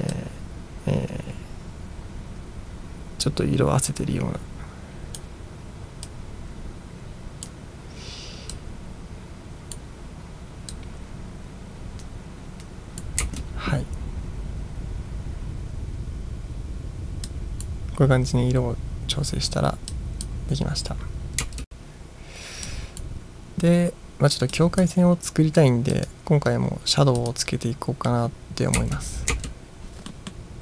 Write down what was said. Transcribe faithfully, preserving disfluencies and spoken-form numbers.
えー、ちょっと色あせてるようなはいこういう感じに色を調整したらできました。で、まあ、ちょっと境界線を作りたいんで今回もシャドウをつけていこうかなって思います。